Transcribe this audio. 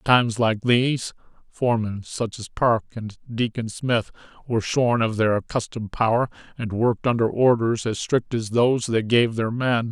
Times like these, foremen such as Park and Deacon Smith were shorn of their accustomed power and worked under orders as strict as those they gave their men.